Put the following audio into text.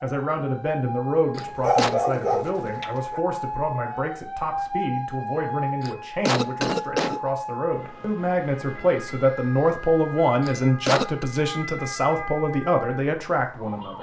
As I rounded a bend in the road which brought me to the side of the building, I was forced to put on my brakes at top speed to avoid running into a chain which was stretched across the road. 2 magnets are placed so that the north pole of one is in juxtaposition to the south pole of the other. They attract one another.